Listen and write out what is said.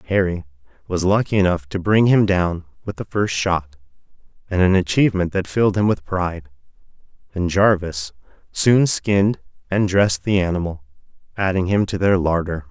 Harry was lucky enough to bring him down with the first shot, and an achievement that filled him with pride. And Jarvis soon skinned and dressed the animal, adding him to their larder.